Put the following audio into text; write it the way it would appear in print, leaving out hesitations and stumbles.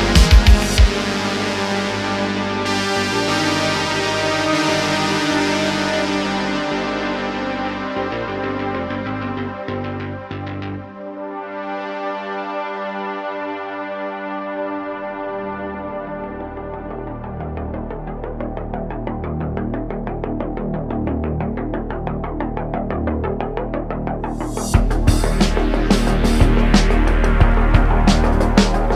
(no speech)